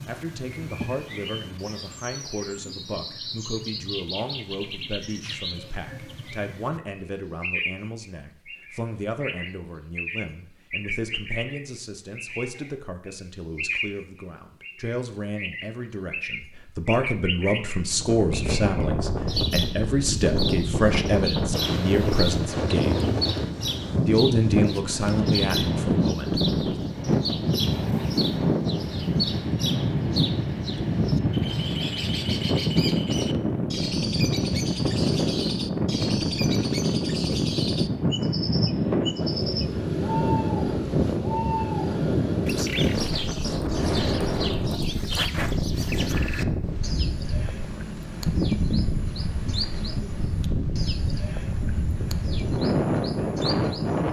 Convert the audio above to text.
After taking the heart, liver, and one of the hindquarters of the buck, Mukoki drew a long rope of babiche from his pack, tied one end of it around the animal's neck, flung the other end over a near limb, and with his companion's assistance hoisted the carcass until it was clear of the ground. Trails ran in every direction. The bark had been rubbed from scores of saplings, and every step gave fresh evidence of the near presence of game. The old Indian looked silently at him for a moment.